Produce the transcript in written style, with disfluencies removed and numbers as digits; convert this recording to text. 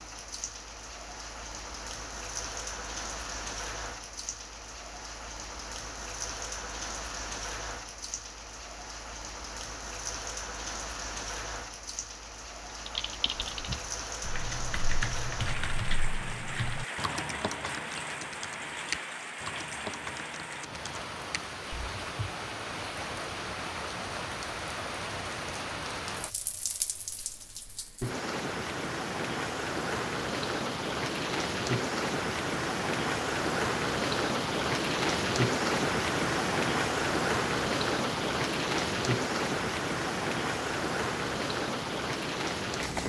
(no speech)